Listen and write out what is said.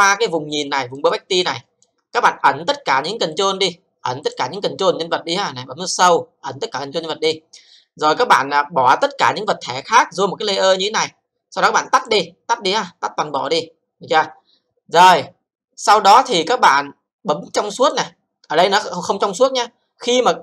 cái vùng nhìn này, vùng perspective này. Các bạn ấn tất cả những control đi, ấn tất cả những control nhân vật đi ha, này bấm nút sâu, ấn tất cả control nhân vật đi. Rồi các bạn bỏ tất cả những vật thể khác vô một cái layer như thế này. Sau đó các bạn tắt đi ha, tắt toàn bộ đi, được chưa? Rồi, sau đó thì các bạn bấm trong suốt này. Ở đây nó không trong suốt nhá. Khi mà